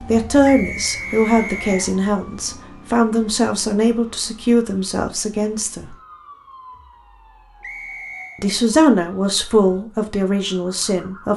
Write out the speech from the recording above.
The attorneys, who had the case in hands, found themselves unable to secure themselves against her. Di Susanna was full of the original sin of